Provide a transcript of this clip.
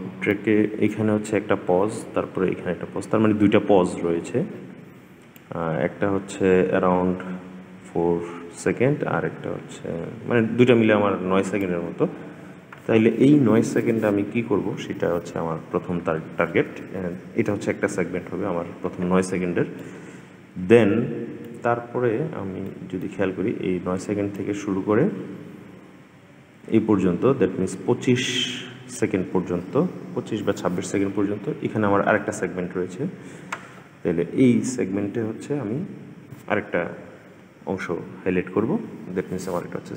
ট্র্যাকে এখানে হচ্ছে একটা পজ, তারপরে এখানে একটা পজ, তার মানে দুইটা পজ রয়েছে। একটা হচ্ছে অ্যারাউন্ড 4 সেকেন্ড আর একটা হচ্ছে মানে দুইটা মিলে আমার 9 সেকেন্ডের মতো। তাইলে এই 9 সেকেন্ডে আমি কি করব সেটা হচ্ছে আমার প্রথম টার্গেট। এটা হচ্ছে একটা সেগমেন্ট হবে আমার প্রথম 9 সেকেন্ডের। দেন তারপরে আমি যদি খেয়াল করি এই 9 সেকেন্ড থেকে শুরু করে এই পর্যন্ত, দ্যাট মিনস 25 সেকেন্ড পর্যন্ত, 25 বা 26 সেকেন্ড পর্যন্ত এখানে আমার আরেকটা সেগমেন্ট রয়েছে। তাহলে এই সেগমেন্টে হচ্ছে আমি আরেকটা অংশ হাইলাইট করব, দ্যাট মিনস আমার এটা হচ্ছে